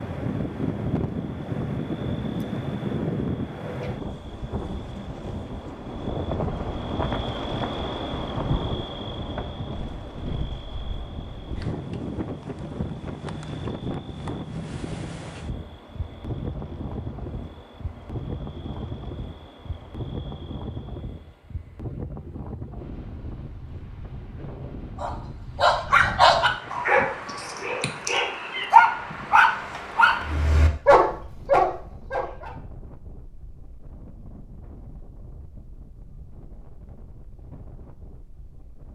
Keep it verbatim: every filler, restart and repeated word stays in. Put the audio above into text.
(no speech)